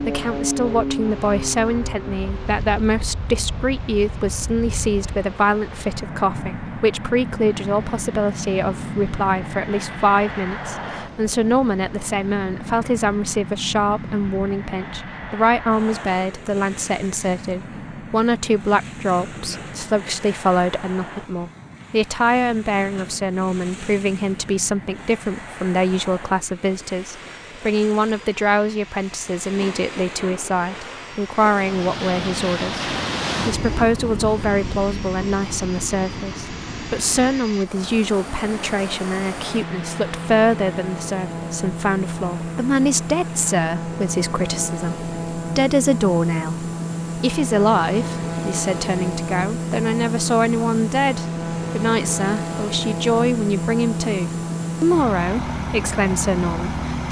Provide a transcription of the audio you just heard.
The Count was still watching the boy so intently that that most discreet youth was suddenly seized with a violent fit of coughing, which precluded all possibility of reply for at least 5 minutes, and Sir Norman at the same moment felt his arm receive a sharp and warning pinch. The right arm was bared, the lancet inserted. 1 or 2 black drops sluggishly followed, and nothing more. The attire and bearing of Sir Norman proving him to be something different from their usual class of visitors, bringing one of the drowsy apprentices immediately to his side, inquiring what were his orders. His proposal was all very plausible and nice on the surface, but Sir Norman with his usual penetration and acuteness looked further than the surface and found a flaw. "The man is dead, sir," was his criticism. "Dead as a doornail." "If he's alive," he said, turning to go, "then I never saw anyone dead. Good night, sir. I wish you joy when you bring him to." "Tomorrow?" exclaimed Sir Norman.